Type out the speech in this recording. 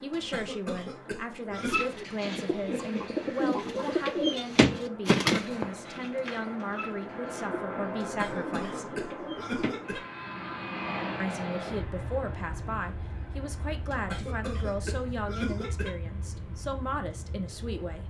He was sure she would, after that swift glance of his, and, well, what a happy man he would be for whom this tender young Marguerite would suffer or be sacrificed. Recognizing what he had before passed by, he was quite glad to find the girl so young and inexperienced, so modest in a sweet way.